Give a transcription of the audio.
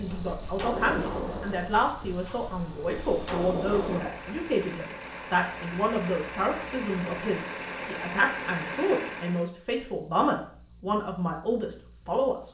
he got out of hand, and at last he was so ungrateful toward those who had educated him, that in one of those paroxysms of his, he attacked and killed a most faithful Baman, one of my oldest followers.